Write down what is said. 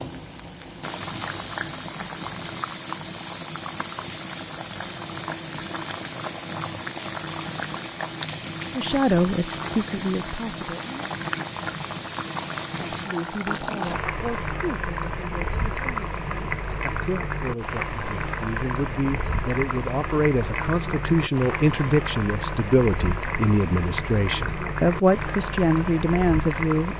The shadow as secretly as possible. Conclusion would be that it would operate as a constitutional interdiction of stability in the administration. Of what Christianity demands of you